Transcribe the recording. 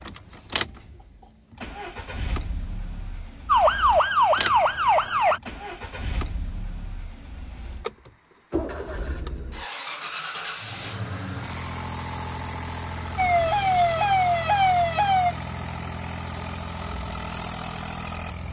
(no speech)